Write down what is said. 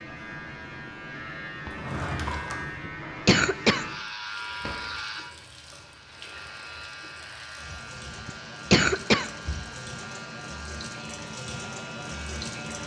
(no speech)